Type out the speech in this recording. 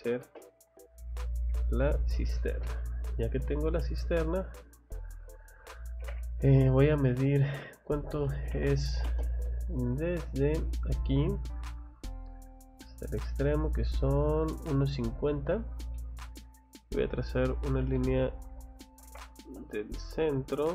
hacer la cisterna. Ya que tengo la cisterna, voy a medir cuánto es desde aquí hasta el extremo, que son unos 50. Voy a trazar una línea del centro